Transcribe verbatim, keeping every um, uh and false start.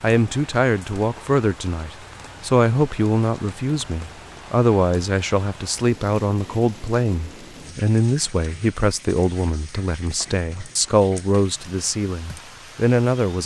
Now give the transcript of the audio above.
I am too tired to walk further tonight, so I hope you will not refuse me. Otherwise I shall have to sleep out on the cold plain." And in this way he pressed the old woman to let him stay. The skull rose to the ceiling. Then another was